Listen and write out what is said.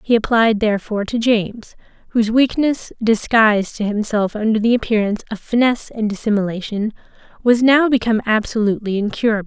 He applied therefore to James, whose weakness, disguised to himself under the appearance of finesse and dissimulation, was now become absolutely incurable.